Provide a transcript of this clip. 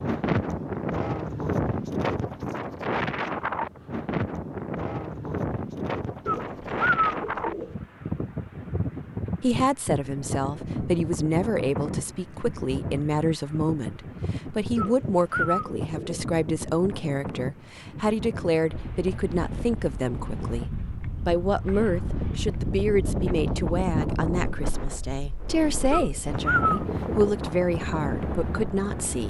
He had said of himself that he was never able to speak quickly in matters of moment, but he would more correctly have described his own character had he declared that he could not think of them quickly. By what mirth should the beards be made to wag on that Christmas day? "Dare say," said Johnny, who looked very hard but could not see.